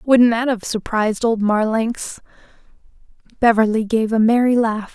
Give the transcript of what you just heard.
Wouldn't that have surprised old Marlanx? Beverly gave a merry laugh.